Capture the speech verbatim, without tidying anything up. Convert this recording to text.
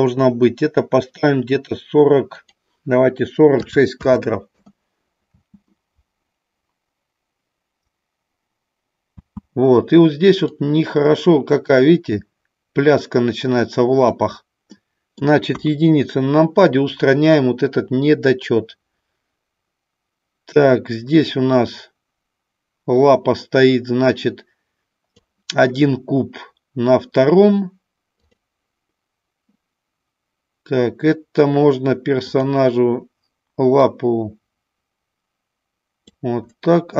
должна быть. Это поставим где-то сорок, давайте сорок шесть кадров. Вот, и вот здесь вот нехорошо, какая, видите, пляска начинается в лапах. Значит, единицы на нампаде устраняем вот этот недочет. Так, здесь у нас лапа стоит, значит, один куб на втором. Так, это можно персонажу лапу вот так.